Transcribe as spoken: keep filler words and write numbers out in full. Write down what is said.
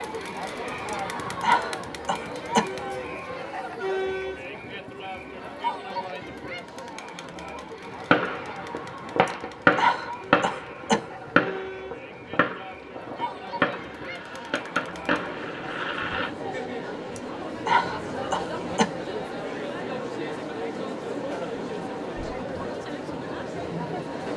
(no speech)